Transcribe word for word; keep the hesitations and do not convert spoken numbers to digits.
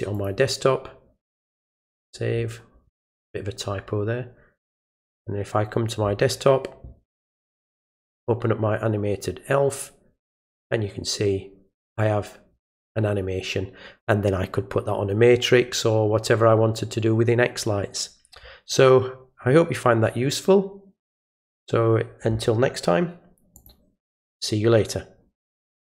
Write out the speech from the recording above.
it on my desktop, save, bit of a typo there. And if I come to my desktop, open up my animated elf, and you can see I have an animation, and then I could put that on a matrix or whatever I wanted to do within X-Lights. So I hope you find that useful. So until next time, see you later.